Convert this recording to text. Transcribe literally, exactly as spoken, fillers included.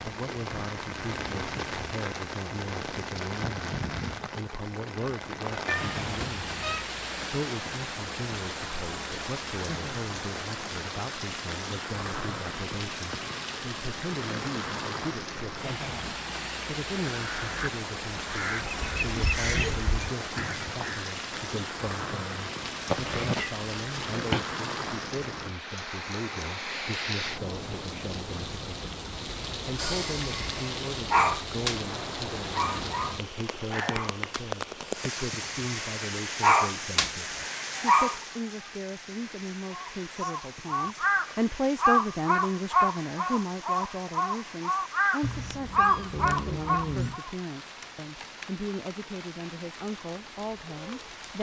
of what was honest and peaceable and such ahead was not yours, but their own language, and upon what words it was that they began. So it was actually generally supposed that whatsoever Helen did afterward about preaching was done with his approbation. They pretended indeed that they did it to affront him. But if anyone considered the thing foolish, they will find they were guilty of sacrilege against God and man. And perhaps Solomon and old folks, before the king's death was made known, dismissed those who were shut up in the sepulchre, and told them that the king ordered them to go away to their land and take care of their own affairs, which was esteemed by the nation a great benefit. He fixed English garrisons in a most considerable time, and placed over them an English governor who might watch all their nations, and suppress any insurrection on its first appearance. And being educated under his uncle, Aldhelm,